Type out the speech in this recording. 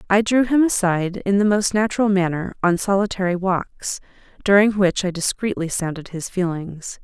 I drew him aside in the most natural manner on solitary walks, during which I discreetly sounded his feelings.